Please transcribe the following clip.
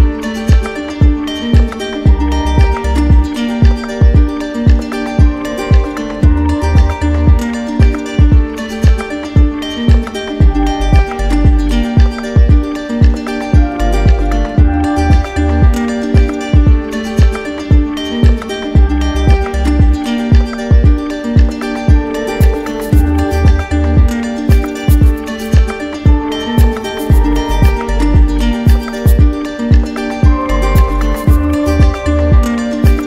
(no speech)